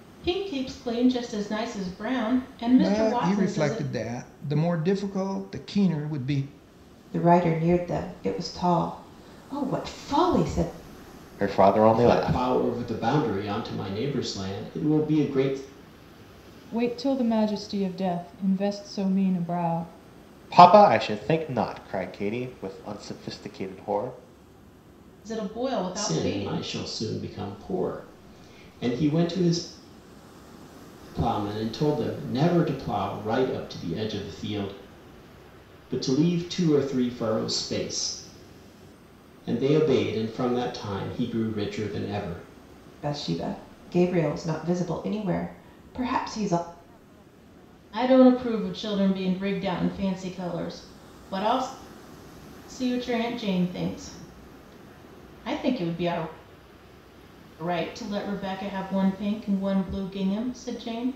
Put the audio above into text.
Pink keeps clean just as nice as brown, and Mr. Watson he reflected that the more difficult, the keener would be. The rider neared them. It was tall. "Oh, what folly," said her father only laughed. "If I plow over the boundary onto my neighbor's land, it will be a great..." "Wait till the majesty of death invests so mean a brow." "Papa, I should think not," cried Katie, with unsophisticated horror. "Is it a boil without feeding? I shall soon become poor." And he went to his plowmen and told them never to plow right up to the edge of the field, but to leave 2 or 3 furrows space. And they obeyed, and from that time he grew richer than ever. Bathsheba. Gabriel is not visible anywhere. Perhaps he's up. "I don't approve of children being rigged out in fancy colors, but I'll see what your Aunt Jane thinks. I think it would be all right to let Rebecca have 1 pink and 1 blue gingham," said Jane.